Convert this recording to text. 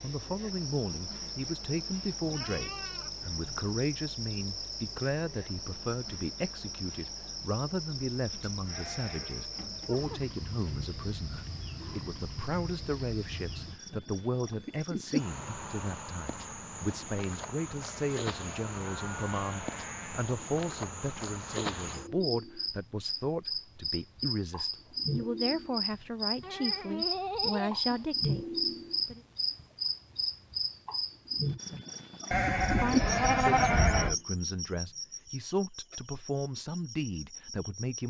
On the following morning he was taken before Drake, and with courageous mien declared that he preferred to be executed rather than be left among the savages or taken home as a prisoner. It was the proudest array of ships that the world had ever seen up to that time, with Spain's greatest sailors and generals in command, and a force of veteran soldiers aboard that was thought to be irresistible. You will therefore have to write chiefly what I shall dictate. In her crimson dress, he sought to perform some deed that would make him